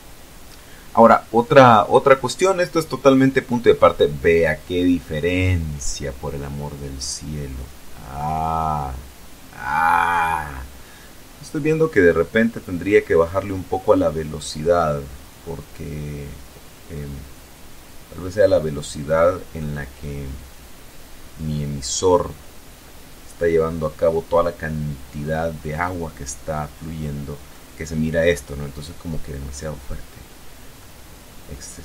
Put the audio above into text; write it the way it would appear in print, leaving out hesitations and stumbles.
Ahora, otra cuestión, esto es totalmente punto de aparte. Vea qué diferencia, por el amor del cielo. Estoy viendo que de repente tendría que bajarle un poco a la velocidad, porque tal vez sea la velocidad en la que mi emisor está llevando a cabo toda la cantidad de agua que está fluyendo, que se mira esto, ¿no? Entonces como que demasiado fuerte.